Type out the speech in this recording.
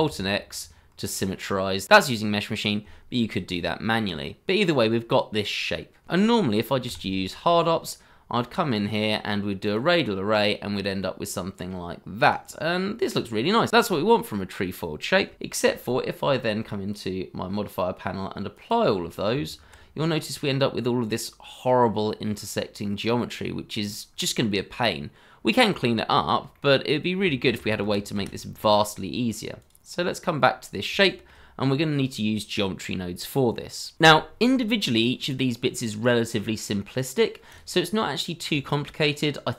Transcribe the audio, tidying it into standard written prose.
Alt+X to symmetrize. That's using Mesh Machine, but you could do that manually. But either way, we've got this shape. And normally, if I just use HardOps, I'd come in here and we'd do a radial array and we'd end up with something like that. And this looks really nice. That's what we want from a trefoiled shape, except for if I then come into my modifier panel and apply all of those, you'll notice we end up with all of this horrible intersecting geometry, which is just going to be a pain. We can clean it up, but it'd be really good if we had a way to make this vastly easier. So let's come back to this shape, and we're going to need to use geometry nodes for this. Now, individually, each of these bits is relatively simplistic, so it's not actually too complicated. I